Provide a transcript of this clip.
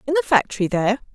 In the factory there,